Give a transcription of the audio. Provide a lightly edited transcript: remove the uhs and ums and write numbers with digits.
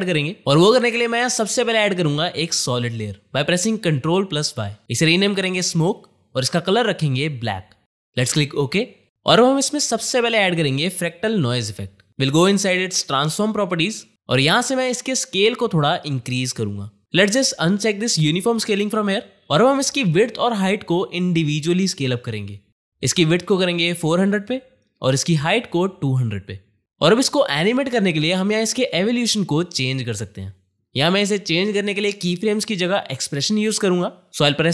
करेंगे और वो करने के लिए मैं सबसे पहले ऐड करूंगा एक solid layer by pressing Ctrl+Y। इसे रीनेम करेंगे स्मोक और इसका कलर रखेंगे ब्लैक। Let's click okay. और अब हम इसमें सबसे पहले ऐड करेंगे fractal noise effect. Will go inside it's transform properties और यहां से मैं इसके स्केल को थोड़ा इंक्रीज करूंगा। Let's just uncheck this uniform scaling from here. और अब हम इसकी विड्थ और हाइट को इंडिविजुअली स्केल अप करेंगे। इसकी विड्थ को करेंगे 400 पे और इसकी हाइट को 200 पे। और अब इसको एनिमेट करने के लिए हम यहाँ इसके एवोल्यूशन को चेंज कर सकते हैं। यहाँ मैं इसे चेंज करने के लिए की फ्रेम्स की जगह एक्सप्रेशन यूज करूंगा। सो आई विल प्रेस